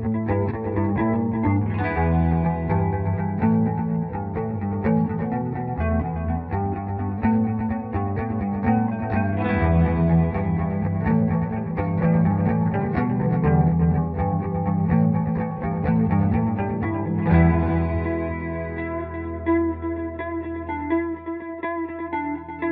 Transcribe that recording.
(no speech)